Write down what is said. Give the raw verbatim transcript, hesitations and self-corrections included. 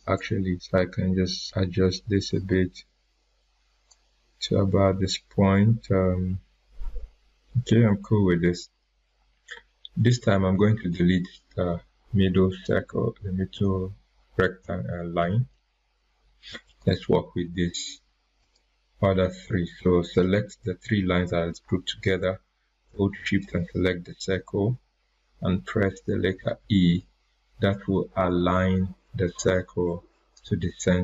actually, so I can just adjust this a bit to about this point. Um, okay, I'm cool with this. This time I'm going to delete the middle circle, the middle rectangle line. Let's work with this other three. So select the three lines that is grouped together, hold shift and select the circle and press the letter E. That will align the circle to the center.